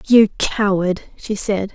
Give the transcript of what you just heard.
"You coward," she said.